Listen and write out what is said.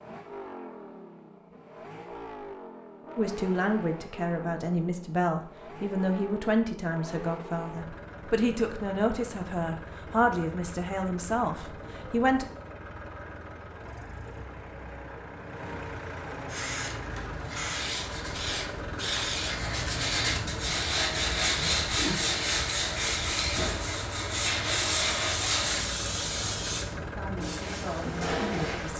was too languid to care about any Mr. Bell, even though he were 20 times her godfather. But he took no notice of her, hardly of Mr. Hale himself. He went